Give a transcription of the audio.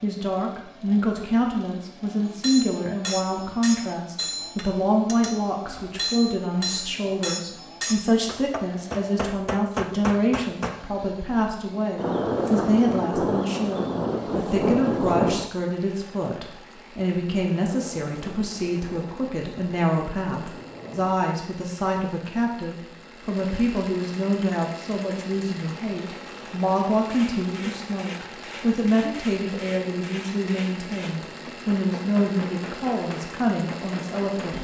His dark, wrinkled countenance was in singular and wild contrast with the long white locks which floated on his shoulders in such thickness as is to announce that generations had probably passed away since they had last been shed. A thicket of brush skirted its foot, and it became necessary to proceed through a crooked and narrow path. His eyes, with the sight of a captive from a people he was known to have so much reason to hate, Magua continued to smoke, with the meditative air that he usually maintained when it was known he could call on his cunning or his eloquence.